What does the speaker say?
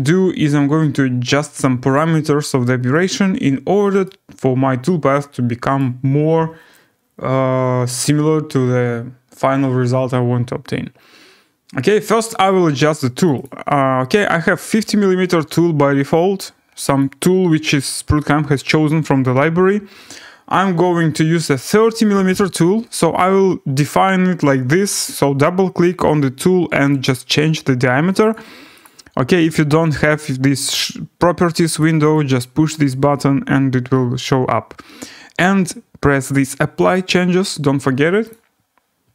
do is I'm going to adjust some parameters of the aberration in order for my toolpath to become more similar to the final result I want to obtain. Okay, first I will adjust the tool. Okay, I have 50mm tool by default, some tool which is SprutCamp has chosen from the library. I'm going to use a 30mm tool, so I will define it like this. So double click on the tool and just change the diameter. Okay, if you don't have this properties window, just push this button and it will show up. And press this apply changes, don't forget it.